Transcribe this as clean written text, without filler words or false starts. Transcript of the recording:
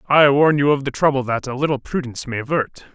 I warn you of the trouble that a little prudence may avert.